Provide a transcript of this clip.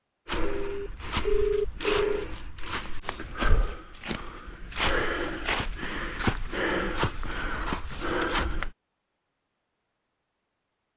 (no speech)